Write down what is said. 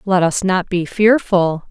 Let us not be fearful.